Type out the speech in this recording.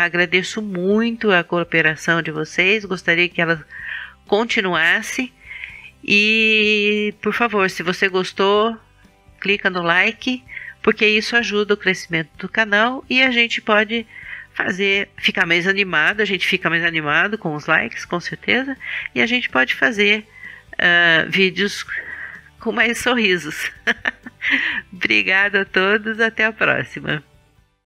Agradeço muito a cooperação de vocês, gostaria que ela continuasse. E, por favor, se você gostou, clica no like, porque isso ajuda o crescimento do canal e a gente pode ficar mais animado, a gente fica mais animado com os likes, com certeza, e a gente pode fazer vídeos com mais sorrisos. Obrigada a todos, até a próxima.